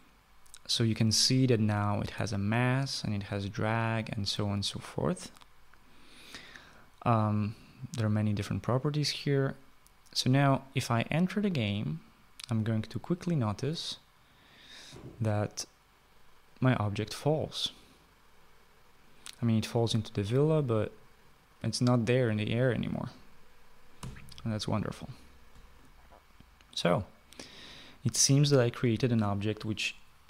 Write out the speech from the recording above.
So you can see that now it has a mass and it has drag and so on and so forth. There are many different properties here. So now if I enter the game, I'm going to quickly notice that my object falls. I mean, it falls into the villa, but it's not there in the air anymore. And that's wonderful. So it seems that I created an object which